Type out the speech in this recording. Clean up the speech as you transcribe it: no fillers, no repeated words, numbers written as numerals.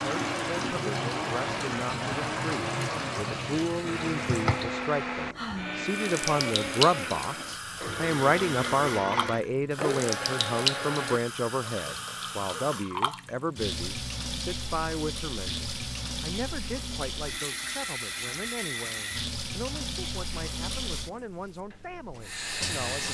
Thrust the nostrils free, with a cool evening breeze to strike them. Seated upon the grub box, I am writing up our log by aid of a lantern hung from a branch overhead, while W, ever busy, sits by with her mending. I never did quite like those settlement women anyway, and only think what might happen with one in one's own family. No,